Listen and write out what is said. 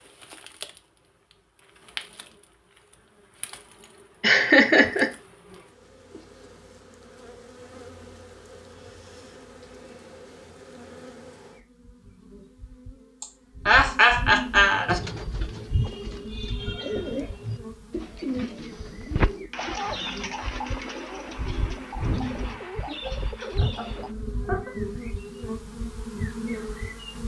(no speech)